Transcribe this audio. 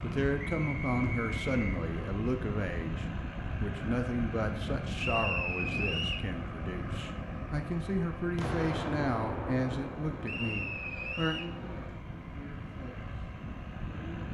But there had come upon her suddenly a look of age, which nothing but such sorrow as this can produce. I can see her pretty face now as it looked at me.